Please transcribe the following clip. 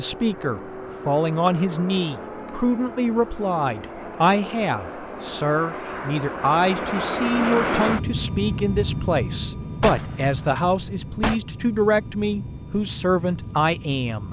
The speaker, falling on his knee, prudently replied, "I have, sir, neither eyes to see nor tongue to speak in this place, but as the House is pleased to direct me, whose servant I am."